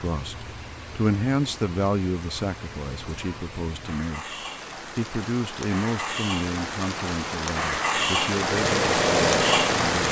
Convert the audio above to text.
thrust. To enhance the value of the sacrifice which he proposed to make, he produced a most friendly and confidential letter, which he obeyed to disclose to the